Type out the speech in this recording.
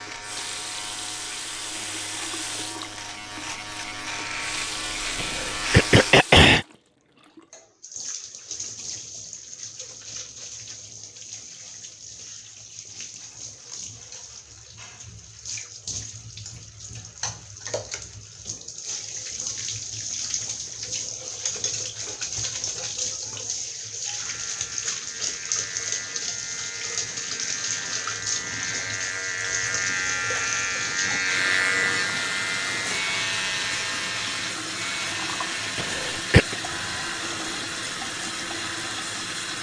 (no speech)